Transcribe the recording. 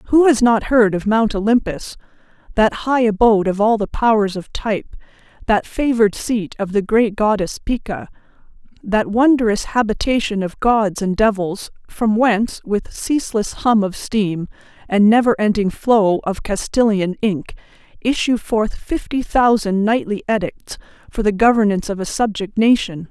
Who has not heard of Mount Olympus, that high abode of all the powers of type, that favored seat of the great goddess Pica, that wondrous habitation of gods and devils, from whence, with ceaseless hum of steam and never-ending flow of Castilian ink, issue forth 50,000 nightly edicts for the governance of a subject nation?